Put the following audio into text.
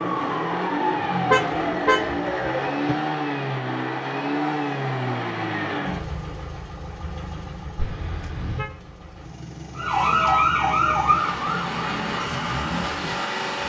(no speech)